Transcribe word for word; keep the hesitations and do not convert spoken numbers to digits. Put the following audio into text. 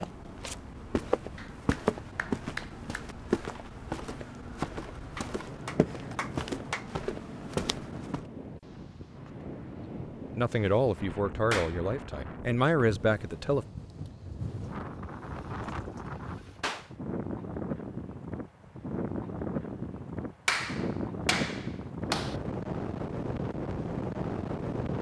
Nothing at all if you've worked hard all your lifetime. And Myra is back at the telephone.